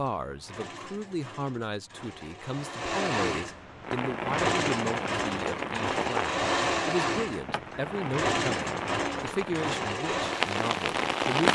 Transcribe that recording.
bars of a crudely harmonized tutti comes to polonaise in the wildly remote key of E-flat. It is brilliant, every note covered, the figuration of which, novel, the